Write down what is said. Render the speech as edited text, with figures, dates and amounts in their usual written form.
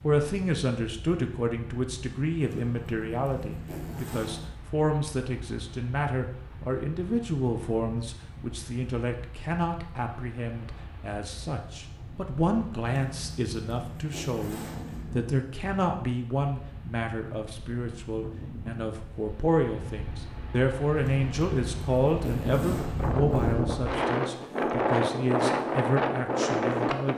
For a thing is understood according to its degree of immateriality, because forms that exist in matter are individual forms which the intellect cannot apprehend as such. But one glance is enough to show that there cannot be one matter of spiritual and of corporeal things. Therefore an angel is called an ever mobile substance, because he is ever actually intelligent.